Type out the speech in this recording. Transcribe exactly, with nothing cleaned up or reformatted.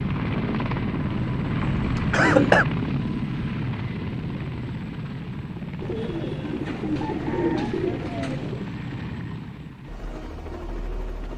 (no speech)